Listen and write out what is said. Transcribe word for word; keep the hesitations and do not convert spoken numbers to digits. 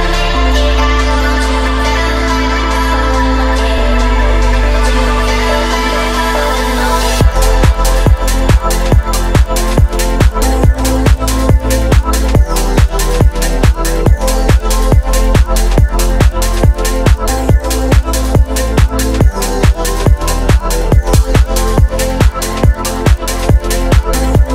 (no speech)